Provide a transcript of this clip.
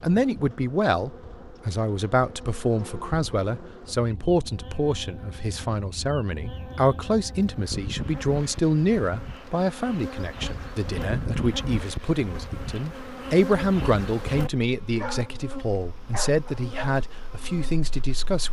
And then it would be well, as I was about to perform for Crasweller so important a portion of his final ceremony, our close intimacy should be drawn still nearer by a family connection. The dinner at which Eva's pudding was eaten, Abraham Grundle came to me at the Executive Hall and said that he had a few things to discuss